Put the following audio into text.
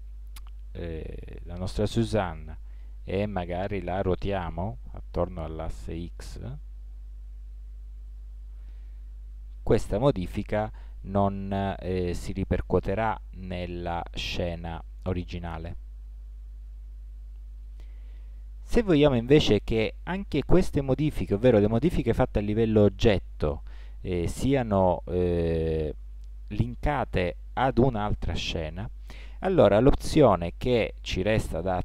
la nostra Suzanne e magari la ruotiamo attorno all'asse X, questa modifica non si ripercuoterà nella scena originale. Se vogliamo invece che anche queste modifiche, ovvero le modifiche fatte a livello oggetto, siano linkate ad un'altra scena, allora l'opzione che ci resta da